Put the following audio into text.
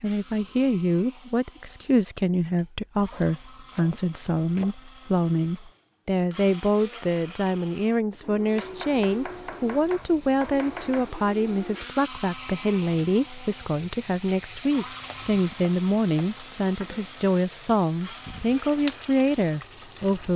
"And if I hear you, what excuse can you have to offer?" answered Solomon, frowning. There they bought the diamond earrings for Nurse Jane, who wanted to wear them to a party Mrs. Cluck Cluck, the hen lady, was going to have next week. Saints in the morning chanted his joyous song, "Think of your Creator, O